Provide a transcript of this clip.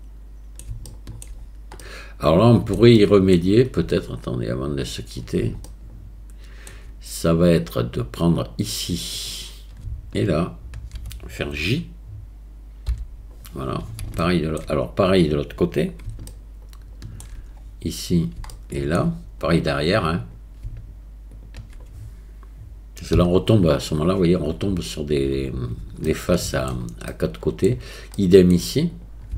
Alors là, on pourrait y remédier, peut-être, attendez, avant de se quitter. Ça va être de prendre ici et là, faire J. Voilà, pareil alors pareil de l'autre côté. Ici et là, pareil derrière. Hein. Parce que là, on retombe à ce moment-là, vous voyez, on retombe sur des faces à 4 côtés. Idem ici.